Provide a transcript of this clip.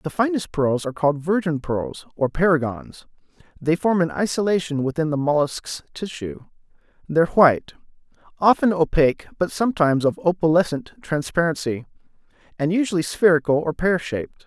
The finest pearls are called virgin pearls, or paragons. They form in isolation within the mollusk's tissue. They're white, often opaque, but sometimes of opalescent transparency, and usually spherical or pear-shaped.